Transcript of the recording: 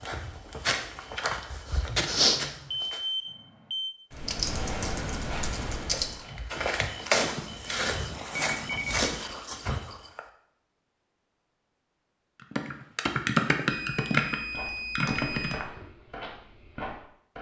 (no speech)